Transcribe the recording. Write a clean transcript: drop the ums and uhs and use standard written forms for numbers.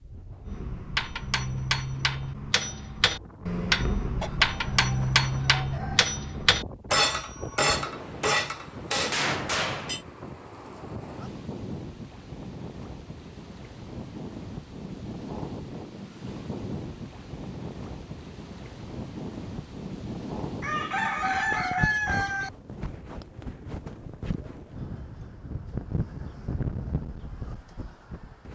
(no speech)